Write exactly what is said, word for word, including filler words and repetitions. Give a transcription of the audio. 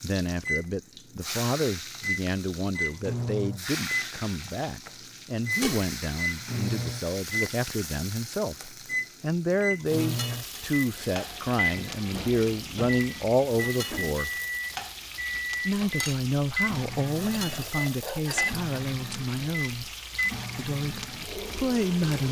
Then after a bit, the father began to wonder that they didn't come back, and he went down into the cellar to look after them himself. And there they too sat crying, and the beer running all over the floor. Neither do I know how or where to find a case parallel to my own. The glory, pray, madam,